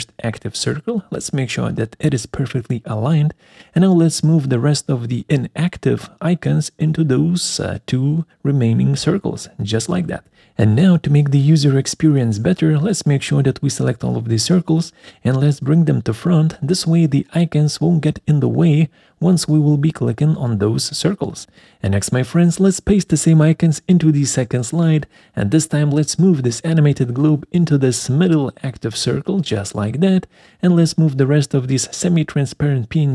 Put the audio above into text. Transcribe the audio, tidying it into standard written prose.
active circle. Let's make sure that it is perfectly aligned. And now let's move the rest of the inactive icons into those 2 remaining circles, just like that. And now to make the user experience better, let's make sure that we select all of these circles and let's bring them to front. This way the icons won't get in the way once we will be clicking on those circles. And next, my friends, let's paste the same icons into the second slide. And this time let's move this animated globe into this middle active circle, just like that. And let's move the rest of these semi-transparent PNG